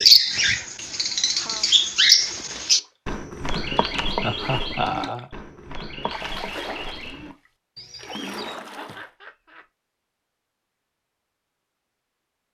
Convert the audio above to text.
(no speech)